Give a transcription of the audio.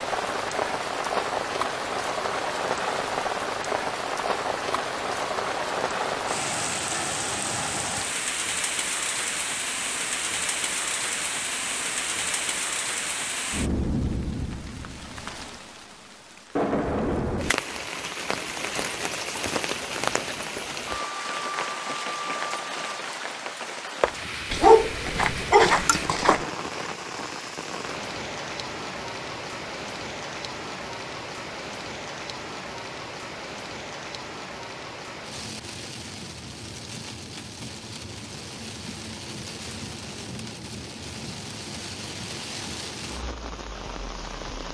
(no speech)